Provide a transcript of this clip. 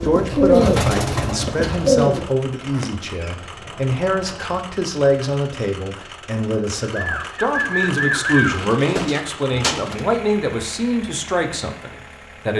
George put on the pipe and spread himself over the easy chair, and Harris cocked his legs on the table and lit a cigar. Dark means of exclusion remained the explanation of lightning that was seen to strike something, that